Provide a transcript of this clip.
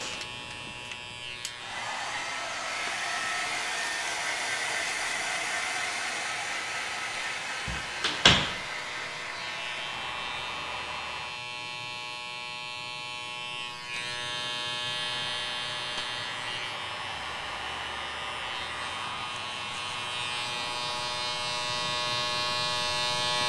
(no speech)